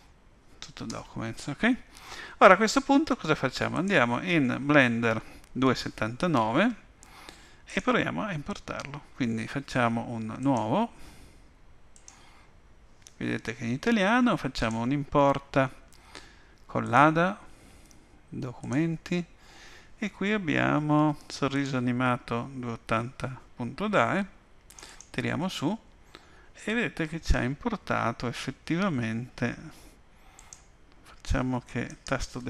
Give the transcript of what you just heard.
tutto Documents, ok? Ora a questo punto cosa facciamo? Andiamo in Blender 279 e proviamo a importarlo. Quindi facciamo un nuovo, vedete che in italiano, facciamo un importa con l'ADA, documenti, e qui abbiamo sorriso animato 280.dai, tiriamo su e vedete che ci ha importato effettivamente. Facciamo che tasto